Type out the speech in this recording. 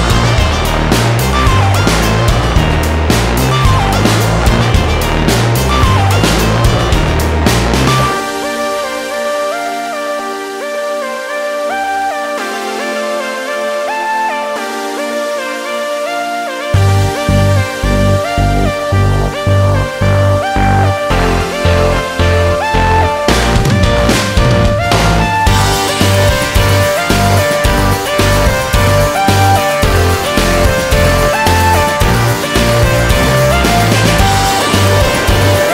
(no speech)